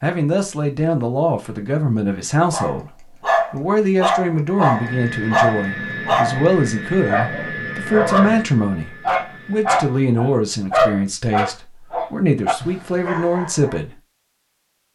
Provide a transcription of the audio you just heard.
having thus laid down the law for the government of his household. The worthy Estremadura began to enjoy, as well as he could, the fruits of matrimony, which to Leonora's inexperienced taste were neither sweet-flavored nor insipid.